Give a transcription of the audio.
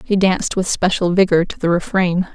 He danced with special vigor to the refrain.